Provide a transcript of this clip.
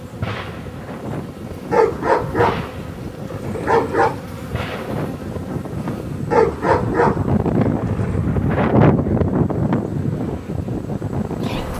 (no speech)